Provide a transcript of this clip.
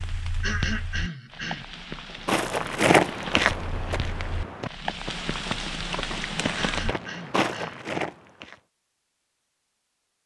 (no speech)